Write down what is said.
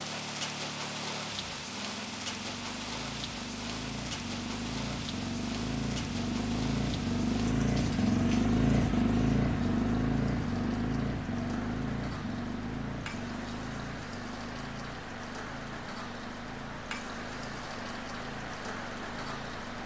(no speech)